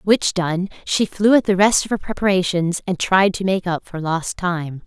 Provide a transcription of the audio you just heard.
Which done, she flew at the rest of her preparations and tried to make up for lost time.